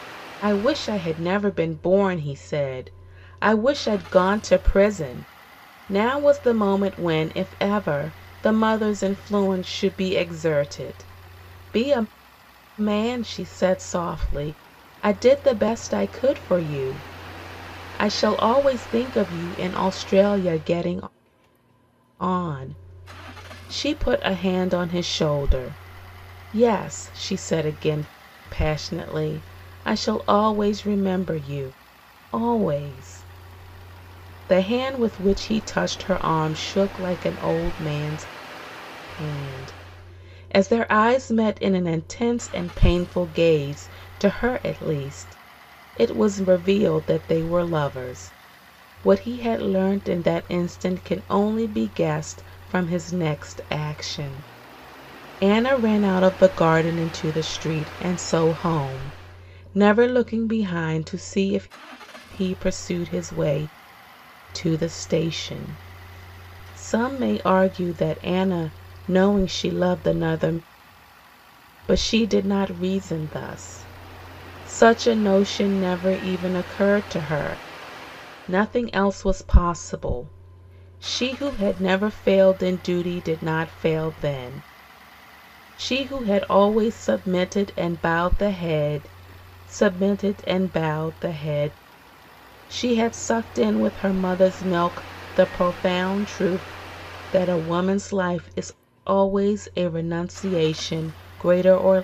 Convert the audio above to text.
"I wish I had never been born," he said. "I wish I'd gone to prison." Now was the moment when, if ever, the mother's influence should be exerted. "Be a man," she said softly. "I did the best I could for you. I shall always think of you in Australia getting on." She put a hand on his shoulder. "Yes," she said again passionately, "I shall always remember you. Always." The hand with which he touched her arm shook like an old man's hand. As their eyes met in an intense and painful gaze, to her at least, it was revealed that they were lovers. What he had learned in that instant can only be guessed from his next action. Anna ran out of the garden into the street and so home, never looking behind to see if he pursued his way to the station. Some may argue that Anna, knowing she loved another, but she did not reason thus. Such a notion never even occurred to her. Nothing else was possible. She who had never failed in duty did not fail then. She who had always submitted and bowed the head, submitted and bowed the head. She had sucked in with her mother's milk the profound truth that a woman's life is always a renunciation, greater or